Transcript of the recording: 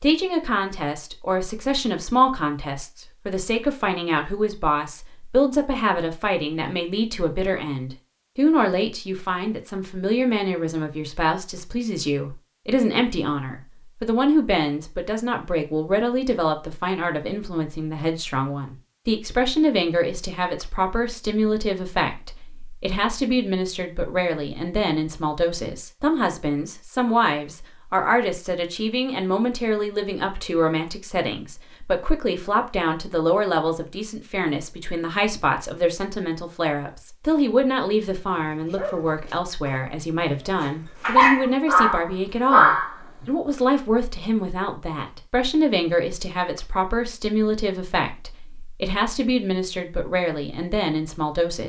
Staging a contest, or a succession of small contests, for the sake of finding out who is boss, builds up a habit of fighting that may lead to a bitter end. Soon or late, you find that some familiar mannerism of your spouse displeases you. It is an empty honor, for the one who bends but does not break will readily develop the fine art of influencing the headstrong one. The expression of anger is to have its proper stimulative effect. It has to be administered but rarely, and then in small doses. Some husbands, some wives, are artists at achieving and momentarily living up to romantic settings, but quickly flop down to the lower levels of decent fairness between the high spots of their sentimental flare-ups. Still, he would not leave the farm and look for work elsewhere, as he might have done, for then he would never see Barbie ache at all. And what was life worth to him without that? Expression of anger is to have its proper stimulative effect. It has to be administered but rarely, and then in small doses.